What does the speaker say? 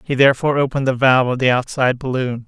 He therefore opened the valve of the outside balloon.